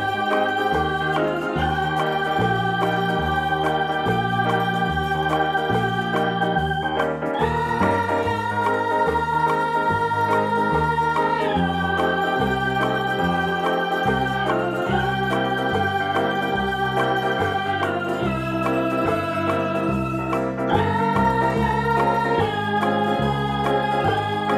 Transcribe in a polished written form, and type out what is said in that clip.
(no speech)